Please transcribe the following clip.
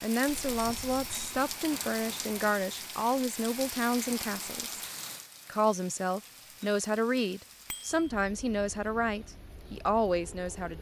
And then Sir Launcelot stuffed and furnished and garnished all his noble towns and castles. Calls himself, knows how to read. Sometimes he knows how to write. He always knows how to